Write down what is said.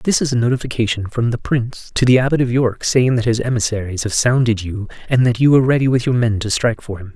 This is a notification from the prince to the abbot of York saying that his emissaries have sounded you and that you are ready with your men to strike for him.